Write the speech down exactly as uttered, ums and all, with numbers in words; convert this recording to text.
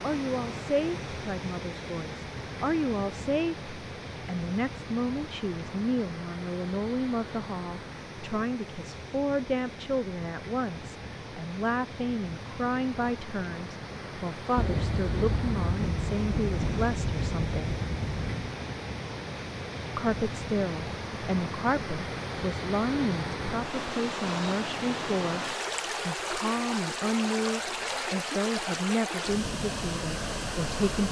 "Are you all safe?" cried Mother's voice. "Are you all safe?" And the next moment she was kneeling on the linoleum of the hall, trying to kiss four damp children at once, and laughing and crying by turns, while Father stood looking on and saying he was blessed or something. Carpet sterile, and the carpet was lying in its proper place on the nursery floor, as calm and unmoved as though it had never been picketed or taken